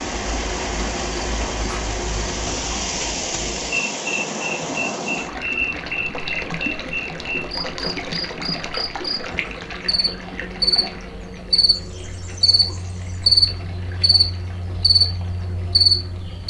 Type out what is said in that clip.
(no speech)